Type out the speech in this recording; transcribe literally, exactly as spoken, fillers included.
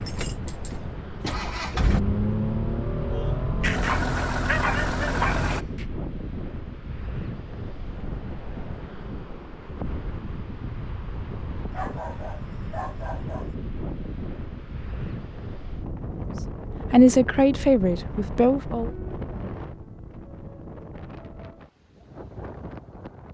And is a great favorite with both old